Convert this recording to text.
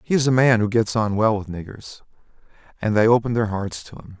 He is a man who gets on well with niggers, and they opened their hearts to him.